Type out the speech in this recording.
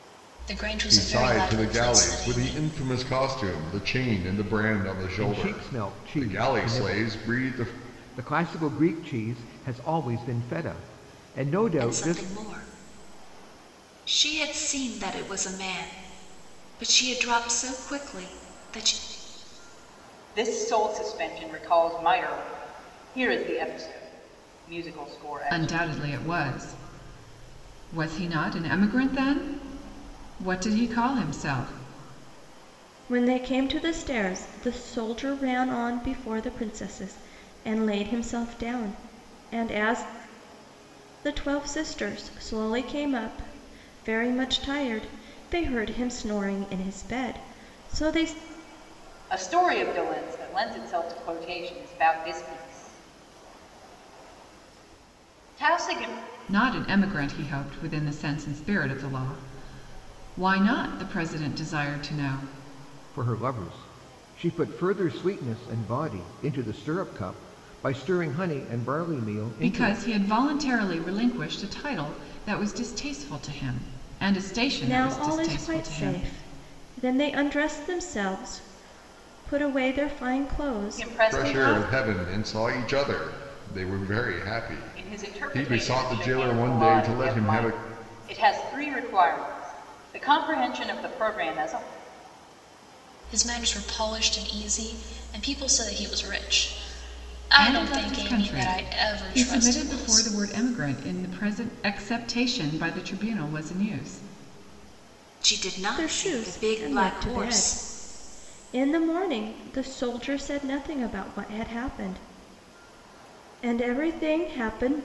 The Grange was a very lively to the galleys with the infamous costume, the chain, and the brand on the shoulder. Sheep's milk, cheese. The galley slaves breathe the classical Greek cheese has always been feta, and no doubt and something more. She had seen that it was a man, but she had dropped so quickly that she... This soul suspension recalls Miter. Here is the episode. Musical score. Undoubtedly it was. Was he not an emigrant then? What did he call himself? When they came to the stairs, the soldier ran on before the princesses and laid himself down. And as the 12 sisters slowly came up, very much tired, they heard him snoring in his bed. So they... A story of Dolenz that lends itself to quotations about this piece. Tausig... Not an emigrant, he hoped, within the sense and spirit of the law. Why not, the president desired to know. For her lovers. She put further sweetness and body into the stirrup cup by stirring honey and barley meal into because he had voluntarily relinquished a title that was distasteful to him, and a station that was distasteful to him. Now all is quite safe. Then they undressed themselves, put away their fine clothes, fresh air of heaven, and saw each other. They were very happy. In his he besought the jailer one day to let him have a... It has 3 requirements. The comprehension of the program as a whole. His manners were polished and easy, and people said that he was rich. I don't think, Amy, that I ever trusted. He submitted before the word emigrant in the present acceptation by the tribunal was in use. She did not see the big black horse. In the morning, the soldier said nothing about what had happened. And everything happened